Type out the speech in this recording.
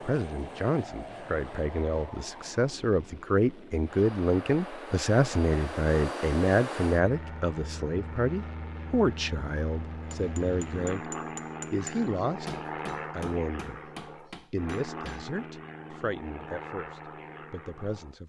President Johnson, cried Paganel, the successor of the great and good Lincoln, assassinated by a mad fanatic of the slave party? Poor child, said Mary Grant. Is he lost? I warn you. In this desert? Frightened at first, but the presence of